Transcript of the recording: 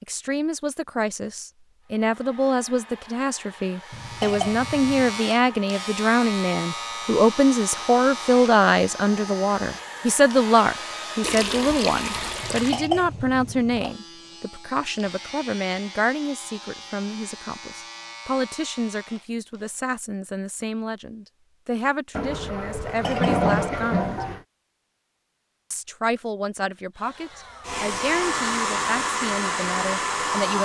Extreme as was the crisis, inevitable as was the catastrophe, there was nothing here of the agony of the drowning man who opens his horror-filled eyes under the water. He said the lark, he said the little one, but he did not pronounce her name, the precaution of a clever man guarding his secret from his accomplice. Politicians are confused with assassins in the same legend. They have a tradition as to everybody's last garment. Trifle once out of your pocket, I guarantee you that that's the end of the matter, and that you